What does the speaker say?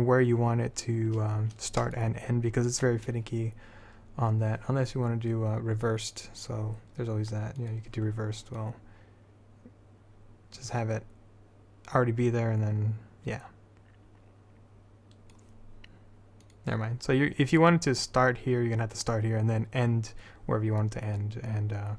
where you want it to start and end, because it's very finicky on that, unless you want to do reversed. So there's always that, you know, you could do reversed. Well, just have it already be there, and then yeah, never mind. So if you wanted to start here, you're gonna have to start here and then end wherever you want it to end. And